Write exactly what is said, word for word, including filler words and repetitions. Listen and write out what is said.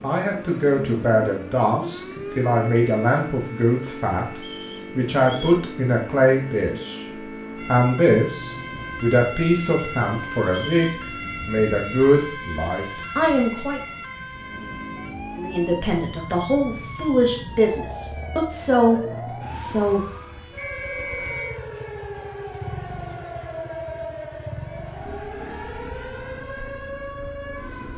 I had to go to bed at dusk till I made a lamp of goat's fat, which I put in a clay dish, and this, with a piece of ham for a wick, made a good light. I am quite independent of the whole foolish business. Looks so, so...